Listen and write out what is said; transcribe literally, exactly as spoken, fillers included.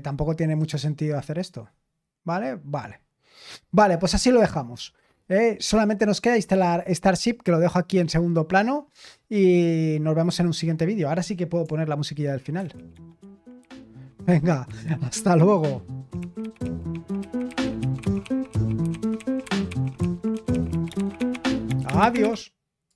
tampoco tiene mucho sentido hacer esto. ¿Vale? Vale. Vale, pues así lo dejamos. ¿eh? Solamente nos queda instalar Starship, que lo dejo aquí en segundo plano, y nos vemos en un siguiente vídeo. Ahora sí que puedo poner la musiquilla del final. Venga, hasta luego. Adiós.